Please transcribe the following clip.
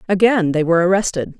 Again, they were arrested.